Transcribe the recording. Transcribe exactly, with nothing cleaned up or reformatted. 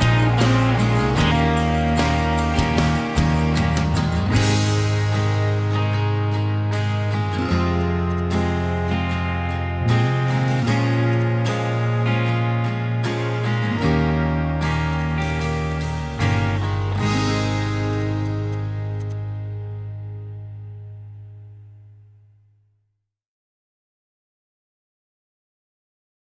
(no speech)